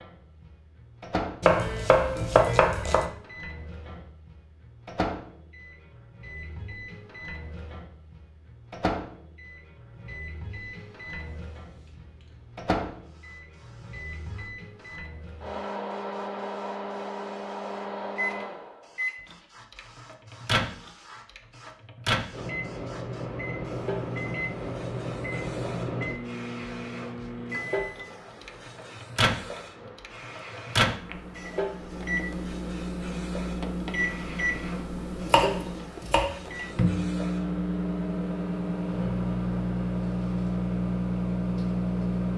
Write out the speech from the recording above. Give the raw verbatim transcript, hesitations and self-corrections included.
(no speech)